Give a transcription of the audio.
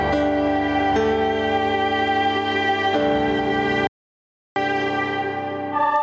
(no speech)